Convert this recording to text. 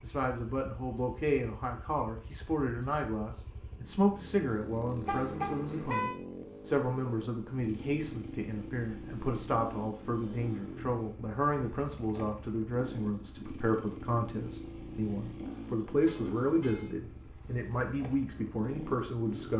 Besides a buttonhole bouquet and a high collar, he sported an eyeglass, and smoked a cigarette while in the presence of his opponent. Several members of the committee hastened to interfere, and put a stop to all further danger of trouble by hurrying the principals off to their dressing rooms to prepare for the contest. For the place was rarely visited, and it might be weeks before any person would discover